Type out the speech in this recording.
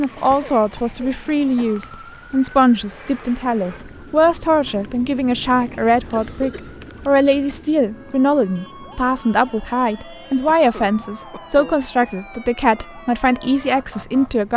of all sorts was to be freely used, and sponges dipped in tallow. Worse torture than giving a shark a red-hot brick, or a lady's steel crinoline fastened up with hide, and wire fences so constructed that the cat might find easy access into a